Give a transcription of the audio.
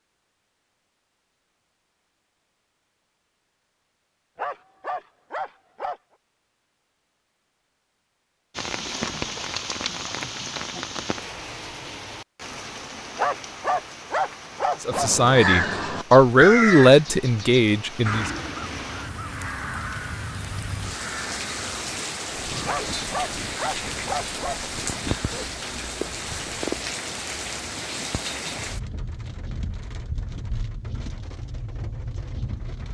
Of society are rarely led to engage in these.